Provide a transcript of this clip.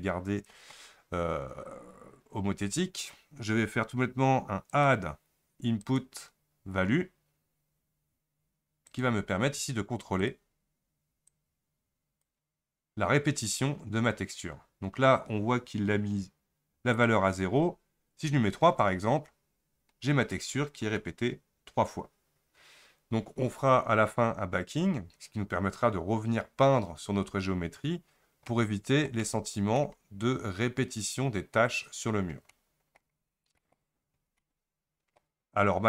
garder homothétique. Je vais faire tout bêtement un add input value qui va me permettre ici de contrôler la répétition de ma texture. Donc là, on voit qu'il a mis la valeur à 0. Si je lui mets 3, par exemple, j'ai ma texture qui est répétée 3 fois. Donc on fera à la fin un backing, ce qui nous permettra de revenir peindre sur notre géométrie pour éviter les sentiments de répétition des tâches sur le mur. Alors